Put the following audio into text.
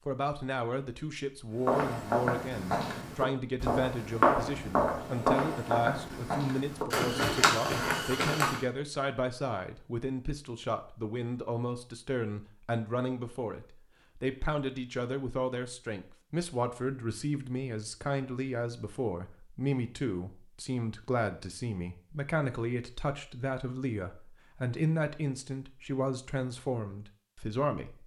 For about an hour, the two ships wore and wore again, trying to get advantage of the position, until, at last, a few minutes before 6 o'clock, they came together side by side, within pistol shot, the wind almost astern, and running before it. They pounded each other with all their strength. Miss Watford received me as kindly as before. Mimi, too, seemed glad to see me. Mechanically it touched that of Leah, and in that instant she was transformed. His army.